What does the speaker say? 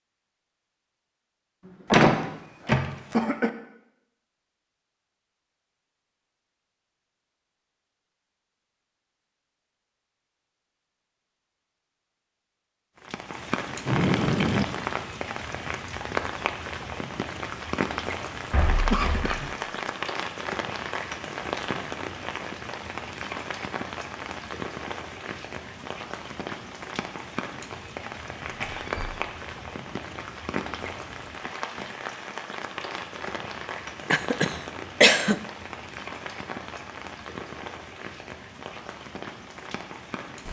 (no speech)